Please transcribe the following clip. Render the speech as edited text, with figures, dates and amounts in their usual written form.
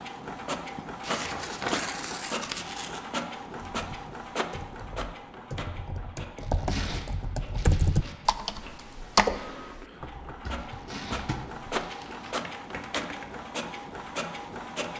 (no speech)